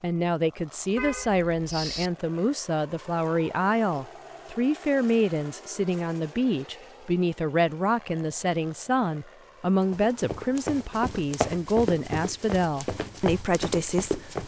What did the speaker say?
And now they could see the sirens on Anthemusa, the Flowery Isle. 3 fair maidens sitting on the beach, beneath a red rock in the setting sun, among beds of crimson poppies and golden asphodel. Any prejudices